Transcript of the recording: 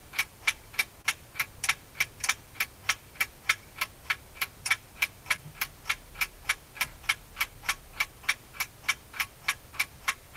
(no speech)